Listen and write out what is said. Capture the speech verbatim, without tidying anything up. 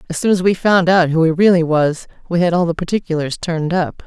As soon as we found out who he really was, we had all the particulars turned up.